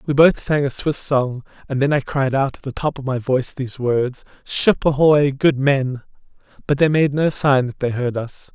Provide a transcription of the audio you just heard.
We both sang a Swiss song, and then I cried out at the top of my voice these words, "Ship ahoy, good men!" But they made no sign that they heard us.